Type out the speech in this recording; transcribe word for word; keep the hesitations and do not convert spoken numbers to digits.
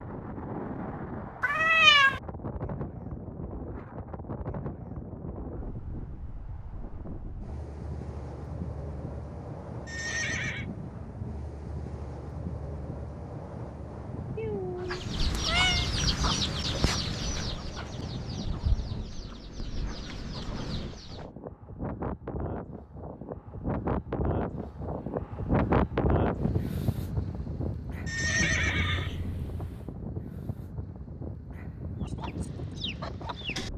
(no speech)